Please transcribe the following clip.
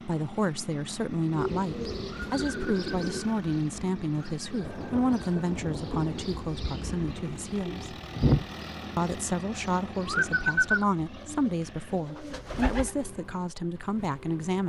By the horse they are certainly not light, as is proved by the snorting and stamping of his hoof when one of them ventures upon a too close proximity to his heels. He saw that several shod horses had passed along it some days before, and it was this that caused him to come back and examine